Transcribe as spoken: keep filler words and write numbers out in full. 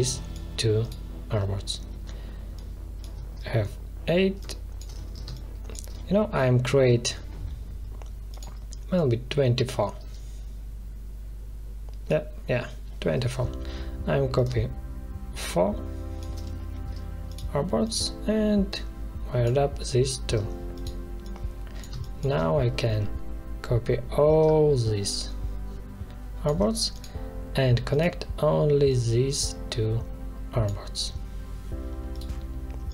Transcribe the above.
these two armors. I have eight. You know, I'm create will be twenty-four. Yeah, yeah, twenty-four. I'm copy four armors and wired up these two. Now I can copy all these armors and connect only these two armors.